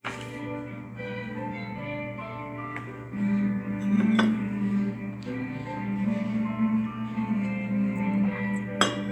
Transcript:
(no speech)